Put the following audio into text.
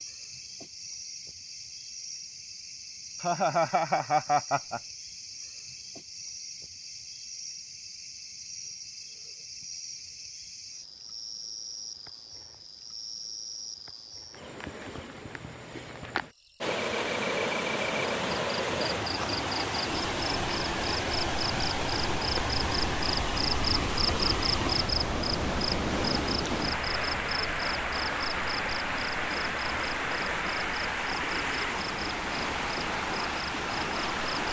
(no speech)